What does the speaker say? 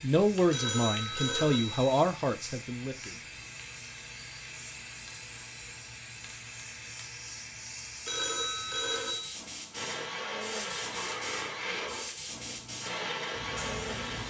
No words of mine can tell you how our hearts have been lifted.